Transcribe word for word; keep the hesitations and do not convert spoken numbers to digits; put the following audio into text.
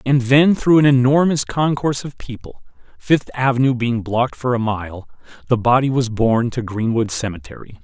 and then through an enormous concourse of people, Fifth Avenue being blocked for a mile, the body was borne to Greenwood Cemetery.